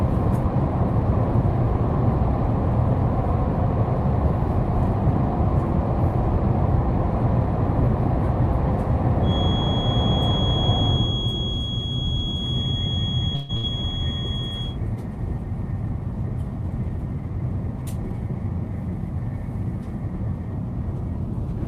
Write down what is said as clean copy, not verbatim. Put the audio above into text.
(no speech)